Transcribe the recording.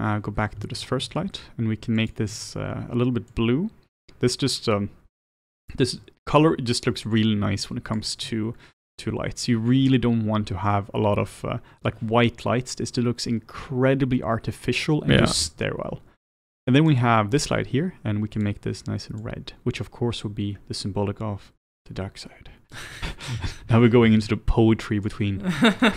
go back to this first light, and we can make this a little bit blue. This just this color just looks really nice when it comes to lights. You really don't want to have a lot of like white lights. This looks incredibly artificial and just sterile. And then we have this light here, and we can make this nice and red, which of course would be the symbolic of the dark side. Now we're going into the poetry between